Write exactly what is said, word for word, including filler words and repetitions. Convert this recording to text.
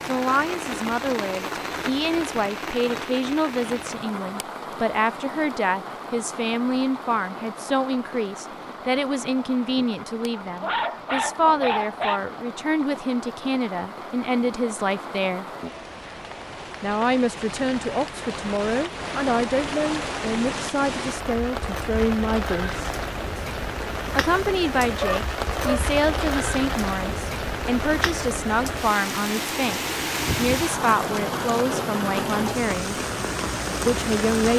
So long as his mother lived, he and his wife paid occasional visits to England, but after her death, his family and farm had so increased that it was inconvenient to leave them. His father, therefore, returned with him to Canada and ended his life there. Now I must return to Oxford tomorrow, and I don't know on which side of the scale to throw in my grace. Accompanied by Jake, he sailed for the Saint Lawrence and purchased a snug farm on its bank, near the spot where it flows from Lake Ontario, which her young lady